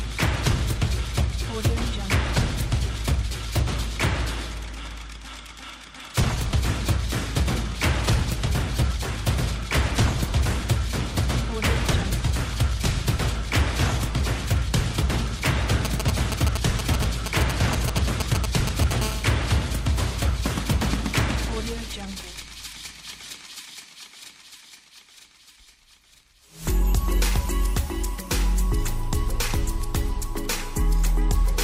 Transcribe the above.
(no speech)